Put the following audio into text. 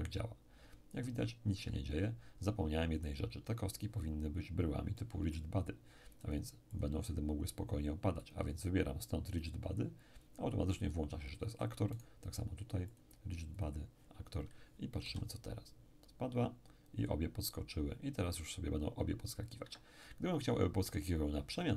działa. Jak widać, nic się nie dzieje. Zapomniałem jednej rzeczy. Te kostki powinny być bryłami typu Rigid Body, a więc będą wtedy mogły spokojnie opadać. A więc wybieram stąd Rigid Body, automatycznie włącza się, że to jest aktor. Tak samo tutaj Rigid Body, aktor i patrzymy, co teraz. Spadła i obie podskoczyły i teraz już sobie będą obie podskakiwać. Gdybym chciał, aby podskakiwał na przemian